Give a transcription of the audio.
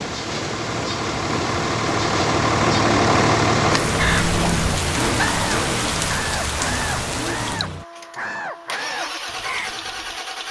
(no speech)